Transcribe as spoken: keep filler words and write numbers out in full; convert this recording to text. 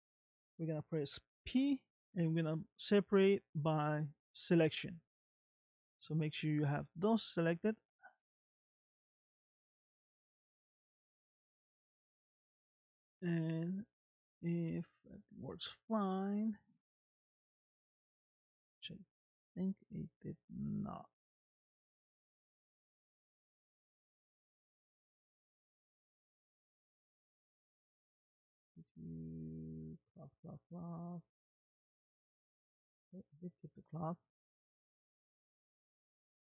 We're gonna press P and we're gonna separate by selection. So make sure you have those selected. And if that works fine, which I think it did not. Clock, clock, clock. I did get the clock.